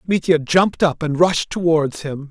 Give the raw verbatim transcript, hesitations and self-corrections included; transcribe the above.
Mitya jumped up and rushed towards him.